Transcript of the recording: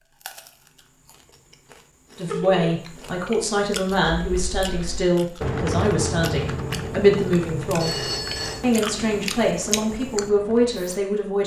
of way, I caught sight of a man who was standing still, as I was standing, amid the moving throng, in a strange place among people who avoid her as they would avoid